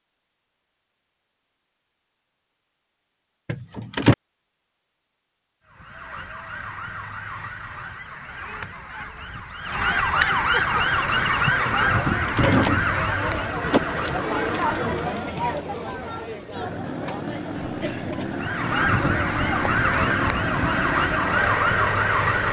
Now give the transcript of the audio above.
(no speech)